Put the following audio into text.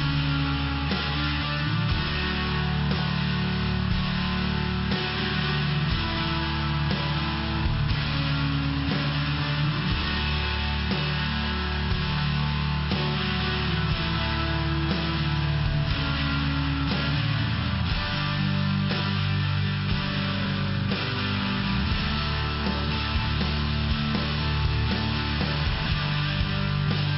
(no speech)